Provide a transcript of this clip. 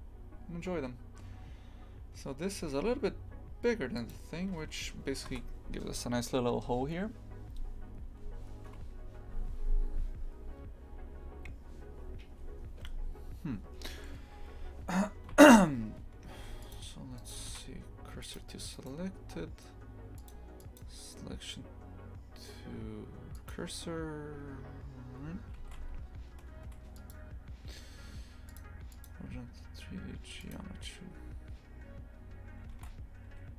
enjoy them. So this is a little bit bigger than the thing, which basically gives us a nice little hole here. So let's see, cursor to selected, selection to cursor. Horizontal 3D geometry.